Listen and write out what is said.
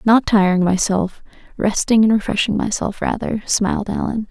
Not tiring myself, resting and refreshing myself, rather, smiled Alan.